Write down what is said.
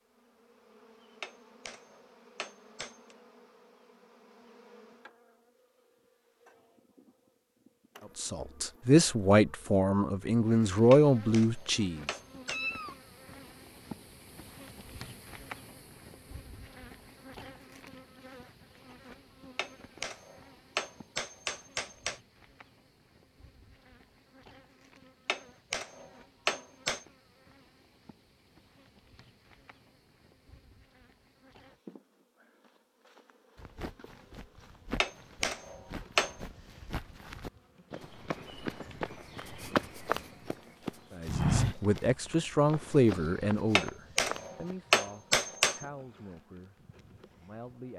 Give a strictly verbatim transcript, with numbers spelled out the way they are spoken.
Salt. This white form of England's royal blue cheese. With extra strong flavor and odor. Semi-soft, cow's milker, mildly